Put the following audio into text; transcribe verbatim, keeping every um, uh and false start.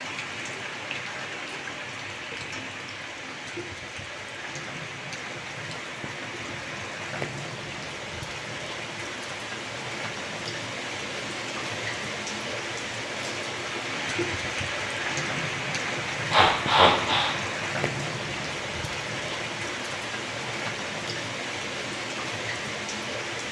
(no speech)